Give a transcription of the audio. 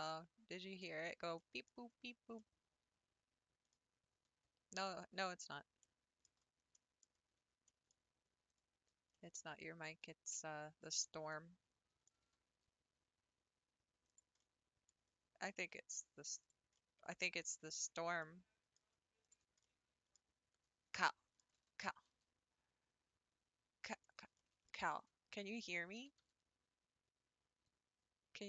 Oh, did you hear it go beep boop beep boop? No, it's not. It's not your mic, it's the storm. I think it's the storm. Cal, can you hear me?